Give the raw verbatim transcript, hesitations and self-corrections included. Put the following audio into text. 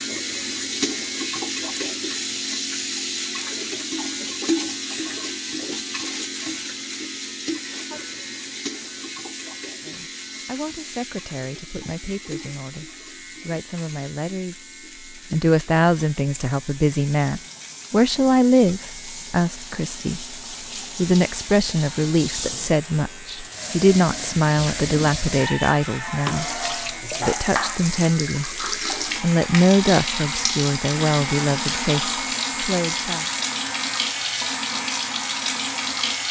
I want a secretary to put my papers in order, write some of my letters, and do a thousand things to help a busy man. "Where shall I live?" asked Christie, with an expression of relief that said much. He did not smile at the dilapidated idols now, but touched them tenderly, and let no dust obscure their well-beloved faces. Flowed past.